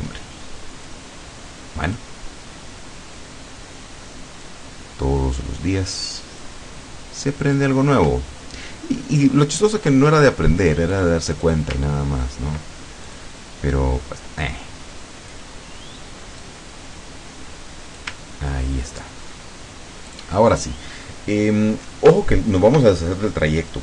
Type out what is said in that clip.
Bueno, todos los días se aprende algo nuevo. Y lo chistoso es que no era de aprender, era de darse cuenta y nada más, ¿no? Pero, pues, ahí está. Ahora sí. Ojo que nos vamos a deshacer del trayecto,